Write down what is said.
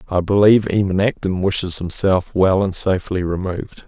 I believe even Acton wishes himself well and safely removed.